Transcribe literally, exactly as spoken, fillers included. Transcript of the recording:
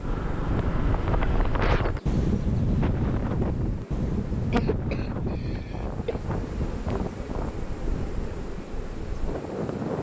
(no speech)